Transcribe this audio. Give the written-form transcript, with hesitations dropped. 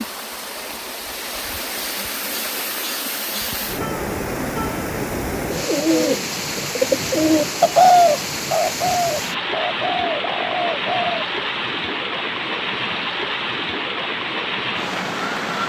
(no speech)